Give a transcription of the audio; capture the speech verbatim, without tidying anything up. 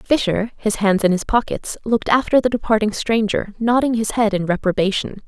Fisher, his hands in his pockets, looked after the departing stranger, nodding his head in reprobation.